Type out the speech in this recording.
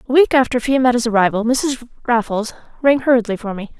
A week after Fiametta's arrival, Mrs. Raffles rang hurriedly for me.